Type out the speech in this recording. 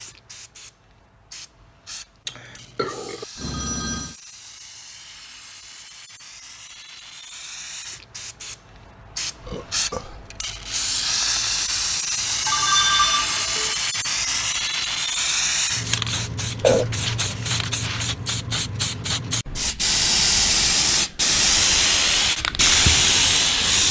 (no speech)